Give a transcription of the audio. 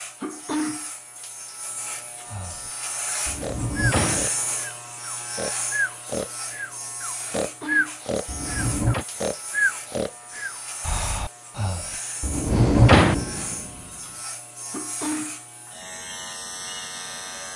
(no speech)